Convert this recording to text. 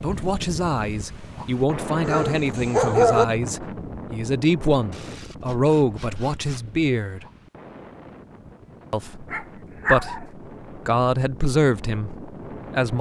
Don't watch his eyes. You won't find out anything from his eyes. He is a deep one, a rogue, but watch his beard. But God had preserved him, as